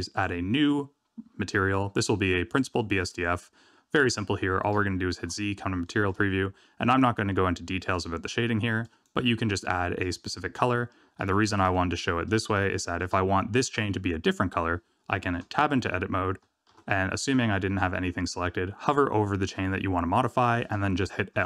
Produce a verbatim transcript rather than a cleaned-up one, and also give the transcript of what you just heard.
add a new material. This will be a principled B S D F. Very simple here. All we're going to do is hit Z, come to material preview, and I'm not going to go into details about the shading here, but you can just add a specific color. And the reason I wanted to show it this way is that if I want this chain to be a different color, I can tab into edit mode, and assuming I didn't have anything selected, hover over the chain that you want to modify, and then just hit L.